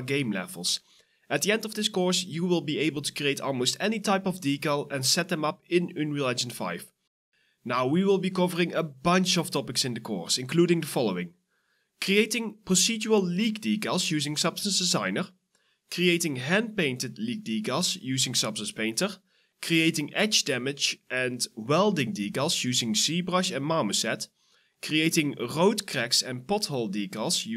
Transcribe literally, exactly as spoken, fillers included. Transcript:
game levels. At the end of this course, you will be able to create almost any type of decal and set them up in Unreal Engine five. Now, we will be covering a bunch of topics in the course, including the following. Creating procedural leak decals using Substance Designer. Creating hand-painted leak decals using Substance Painter. Creating edge damage and welding decals using ZBrush and Marmoset. Creating road cracks and pothole decals